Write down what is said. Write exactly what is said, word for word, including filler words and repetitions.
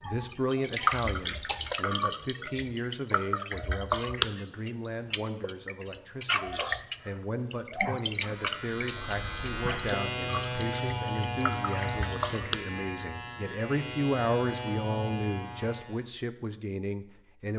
This brilliant Italian, when but fifteen years of age, was reveling in the dreamland wonders of electricity, and when but twenty had the theory practically worked out, and his patience and enthusiasm were simply amazing. Yet every few hours we all knew just which ship was gaining, and